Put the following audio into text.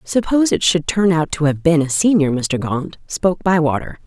Suppose it should turn out to have been a senior Mr. Gaunt, spoke Bywater.